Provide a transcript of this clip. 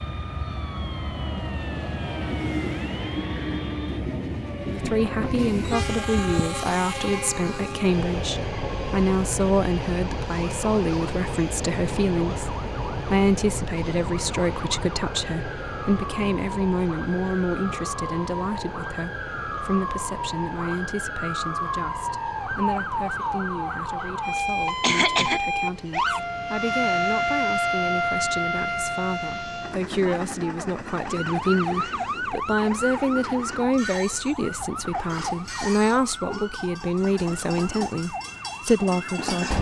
The 3 happy and profitable years I afterwards spent at Cambridge, I now saw and heard the play solely with reference to her feelings. I anticipated every stroke which could touch her, and became every moment more and more interested and delighted with her, from the perception that my anticipations were just, and that I perfectly knew how to read her soul and interpret her countenance. I began not by asking any question about his father, though curiosity was not quite dead within me, but by observing that he was grown very studious since we parted, and I asked what book he had been reading so intently. Said Love,